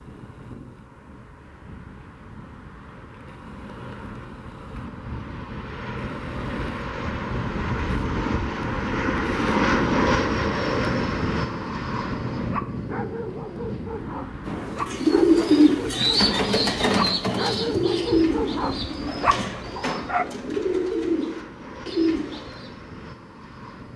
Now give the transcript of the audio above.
(no speech)